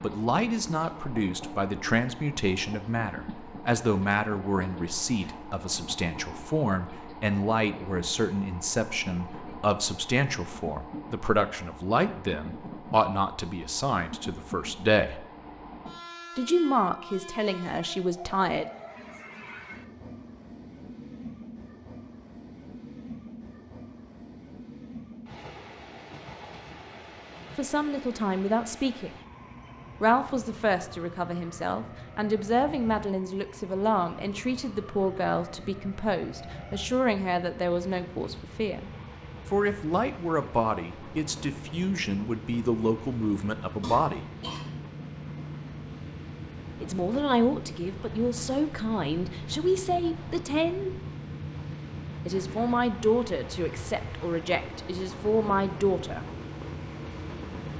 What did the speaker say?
But light is not produced by the transmutation of matter, as though matter were in receipt of a substantial form and light were a certain inception of substantial form. The production of light, then, ought not to be assigned to the first day. Did you mark his telling her she was tired? For some little time without speaking. Ralph was the first to recover himself, and observing Madeleine's looks of alarm, entreated the poor girl to be composed, assuring her that there was no cause for fear. For if light were a body, its diffusion would be the local movement of a body. It's more than I ought to give, but you're so kind. Shall we say the 10? It is for my daughter to accept or reject. It is for my daughter.